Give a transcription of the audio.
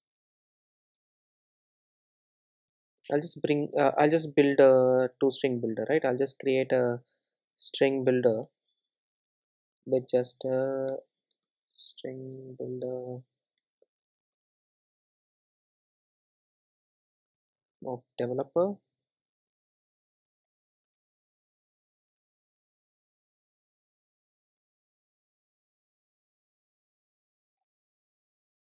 I'll just build a toString builder, right? I'll just create a string builder with just a string builder of developer.